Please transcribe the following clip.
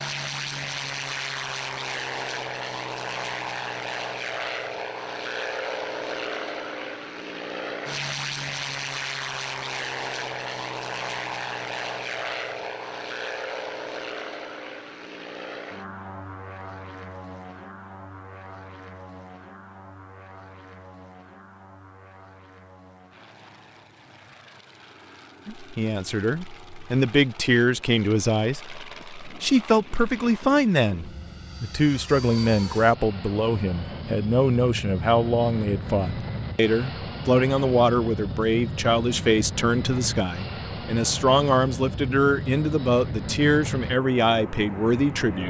he answered her, and the big tears came to his eyes. She felt perfectly fine then. The two struggling men grappled below him, had no notion of how long they had fought. Later, floating on the water with her brave, childish face turned to the sky, and as strong arms lifted her into the boat, the tears from every eye paid worthy tribute